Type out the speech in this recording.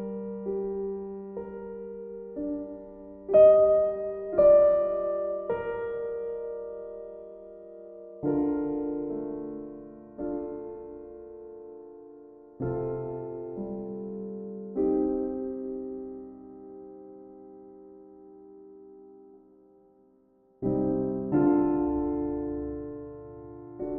(no speech)